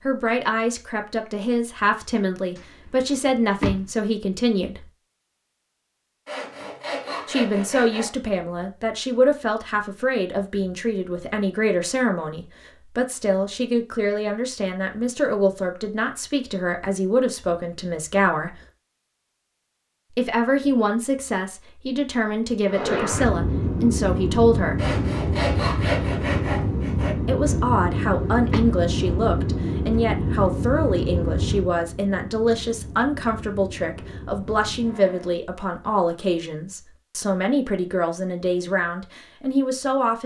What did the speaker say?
Her bright eyes crept up to his half timidly, but she said nothing, so he continued. She'd been so used to Pamela that she would have felt half afraid of being treated with any greater ceremony, but still she could clearly understand that Mr. Oglethorpe did not speak to her as he would have spoken to Miss Gower. If ever he won success, he determined to give it to Priscilla, and so he told her. It was odd how un-English she looked, and yet how thoroughly English she was in that delicious, uncomfortable trick of blushing vividly upon all occasions. So many pretty girls in a day's round, and he was so often